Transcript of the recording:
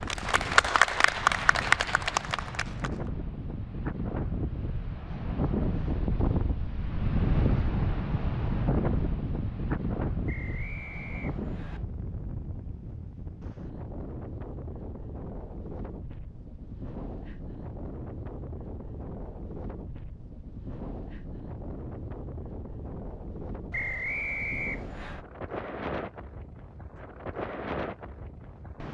(no speech)